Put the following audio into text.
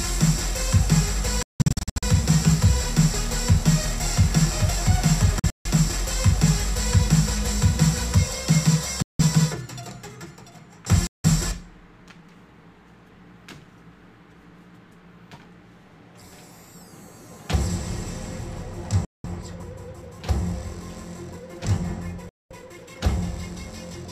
(no speech)